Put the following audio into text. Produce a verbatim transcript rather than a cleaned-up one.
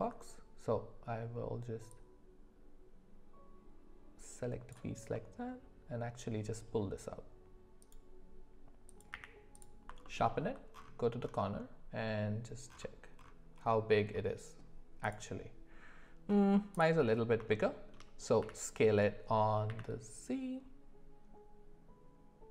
box. So I will just select a piece like that and actually just pull this out. Sharpen it, go to the corner and just check how big it is actually. Mm, mine's a little bit bigger, so scale it on the Z